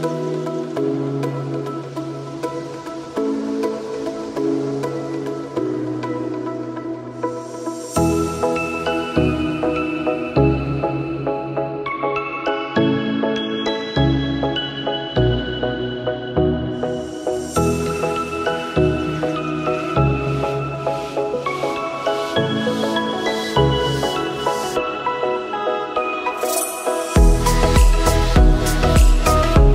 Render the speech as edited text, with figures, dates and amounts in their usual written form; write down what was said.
(no speech)